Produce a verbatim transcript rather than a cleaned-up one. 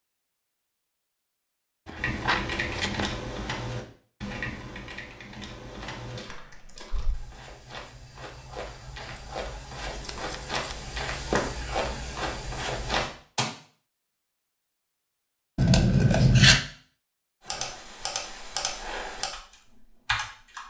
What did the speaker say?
(no speech)